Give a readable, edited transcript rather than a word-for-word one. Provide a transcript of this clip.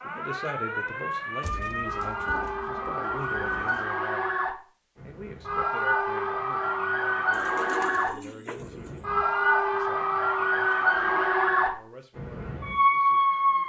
I decided that the most likely means of entry was by a window at the end of the hall, and we expected our kind all to be highly relaxed and very unassuming. It's not like it wants water or a restaurant or soup.